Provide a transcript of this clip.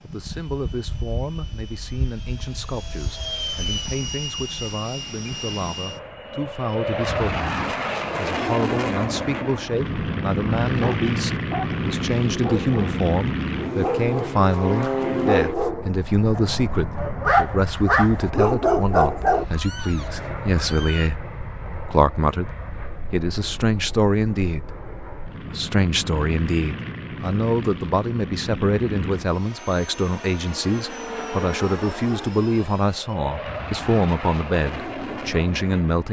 The symbol of this form may be seen in ancient sculptures and in paintings which survived beneath the lava, too foul to be spoken of. As a horrible and unspeakable shape, neither man nor beast, was changed into human form, there came finally death. And if you know the secret, it rests with you to tell it or not, as you please. Yes, Villiers, Clark muttered. It is a strange story indeed. A strange story indeed. I know that the body may be separated into its elements by external agencies, but I should have refused to believe what I saw. His form upon the bed, changing and melting